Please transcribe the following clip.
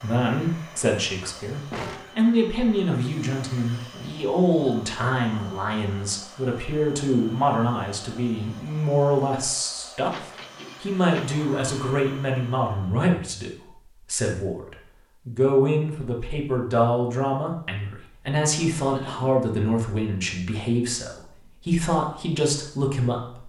"Then," said Shakespeare, "in the opinion of you gentlemen, ye old-time lions would appear to modern eyes to be more or less stuff." "He might do as a great many modern writers do," said Ward. "Go in for the paper doll drama, angry. And as he thought it hard that the North Wind should behave so, he thought he'd just look him up.